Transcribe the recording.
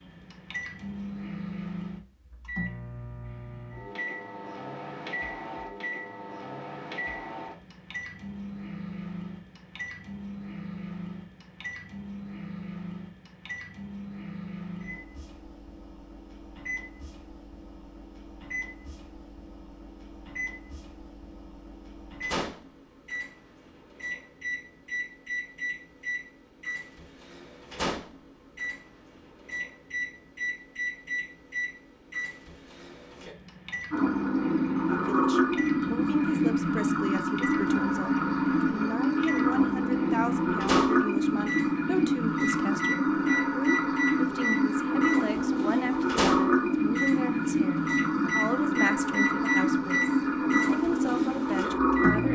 Moving his lips briskly as he whispered to himself, 90 and 100,000 pounds for Englishman, no tomb this Castor. Then, lifting his heavy legs one after the other, and smoothing his hair, he followed his master into the house place, and seating himself on a bench with the other